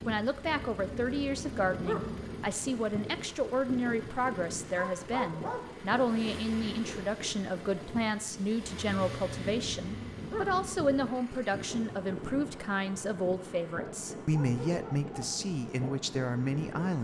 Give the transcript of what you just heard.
When I look back over 30 years of gardening, I see what an extraordinary progress there has been, not only in the introduction of good plants new to general cultivation, but also in the home production of improved kinds of old favorites. We may yet make the sea in which there are many islands